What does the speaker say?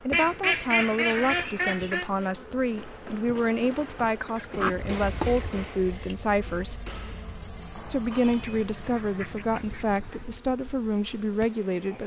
In about that time a little luck descended upon us 3, and we were enabled to buy costlier and less wholesome food than ciphers. So beginning to rediscover the forgotten fact that the stud of a room should be regulated by